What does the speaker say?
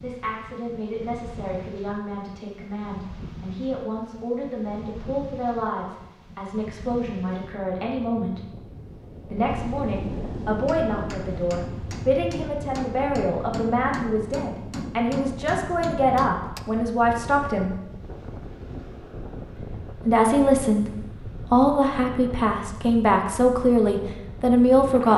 This accident made it necessary for the young man to take command, and he at once ordered the men to pull for their lives, as an explosion might occur at any moment. The next morning, a boy knocked at the door, bidding him attend the burial of the man who was dead, and he was just going to get up when his wife stopped him. And as he listened, all the happy past came back so clearly that Emile forgot